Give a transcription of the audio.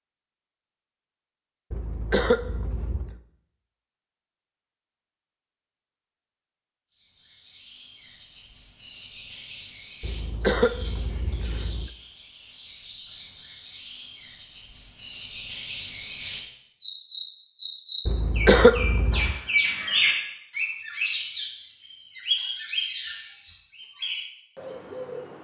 (no speech)